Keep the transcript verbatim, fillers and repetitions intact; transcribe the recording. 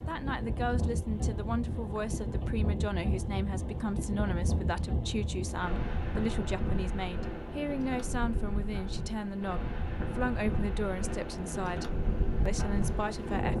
That night the girls listened to the wonderful voice of the prima donna whose name has become synonymous with that of Choo-Choo-san, the little Japanese maid. Hearing no sound from within, she turned the knob, flung open the door and stepped inside. But in spite of her efforts,